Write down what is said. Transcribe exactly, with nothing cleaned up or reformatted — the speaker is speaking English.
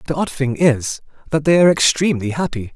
The odd thing is that they are extremely happy.